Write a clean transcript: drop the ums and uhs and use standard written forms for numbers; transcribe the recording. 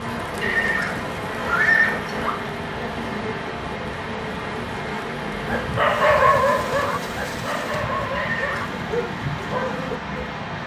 (no speech)